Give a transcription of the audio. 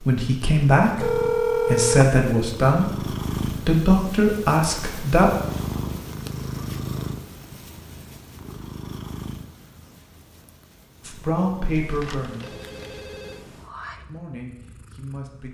When he came back and said that it was done, the doctor asked Dab, brown paper burned. Morning, he must be